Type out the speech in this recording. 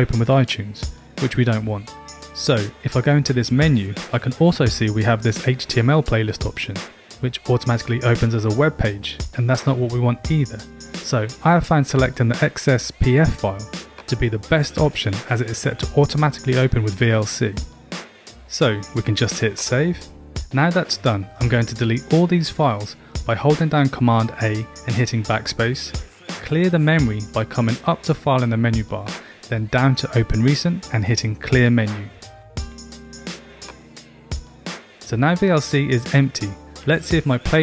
open with iTunes, which we don't want. So if I go into this menu, I can also see we have this HTML playlist option, which automatically opens as a web page, and that's not what we want either. So I have found selecting the XSPF file to be the best option, as it is set to automatically open with VLC. So we can just hit save. Now that's done, I'm going to delete all these files by holding down Command A and hitting backspace, clear the memory by coming up to File in the menu bar, then down to Open Recent and hitting Clear Menu. So now VLC is empty. Let's see if my